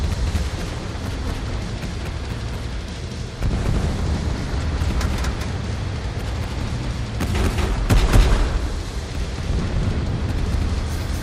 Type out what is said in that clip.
(no speech)